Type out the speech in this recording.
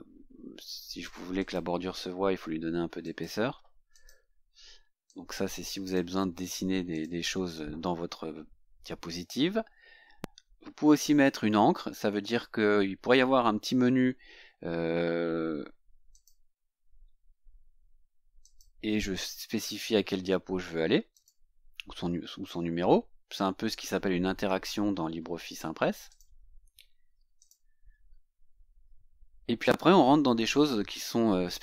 si je voulais que la bordure se voie, il faut lui donner un peu d'épaisseur. Donc ça, c'est si vous avez besoin de dessiner des choses dans votre diapositive. Vous pouvez aussi mettre une encre, ça veut dire qu'il pourrait y avoir un petit menu et je spécifie à quel diapo je veux aller, ou son numéro. C'est un peu ce qui s'appelle une interaction dans LibreOffice Impress. Et puis après on rentre dans des choses qui sont